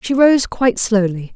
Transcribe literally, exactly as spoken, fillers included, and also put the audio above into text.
She rose quite slowly,